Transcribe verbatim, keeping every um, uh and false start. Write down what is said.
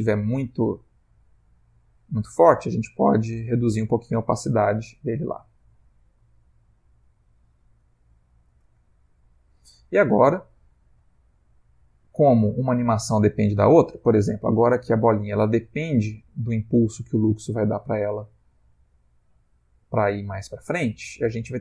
estiver muito, muito forte, a gente pode reduzir um pouquinho a opacidade dele lá. E agora, como uma animação depende da outra, por exemplo, agora que a bolinha ela depende do impulso que o Luxo vai dar para ela para ir mais para frente, a gente vai